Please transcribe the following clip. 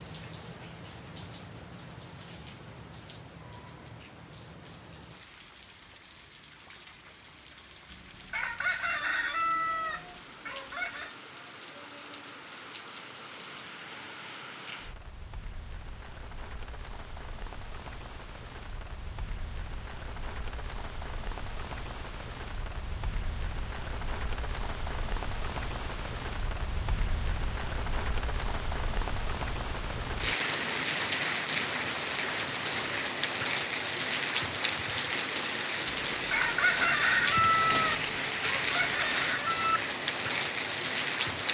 (no speech)